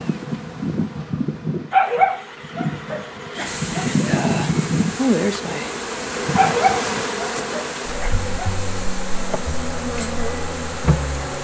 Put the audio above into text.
Oh, there's my...